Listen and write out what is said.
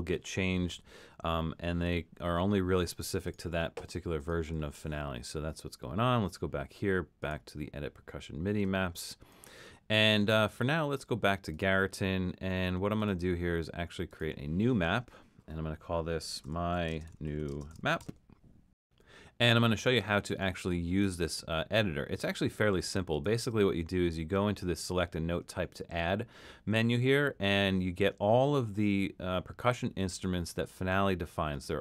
get changed, and they are only really specific to that particular version of Finale. So that's what's going on. Let's go back here, back to the Edit Percussion MIDI maps. And for now, let's go back to Garriton. And what I'm going to do here is actually create a new map. And I'm going to call this My New Map. And I'm going to show you how to actually use this editor. It's actually fairly simple. Basically what you do is you go into this Select a Note Type to Add menu here, and you get all of the percussion instruments that Finale defines. They're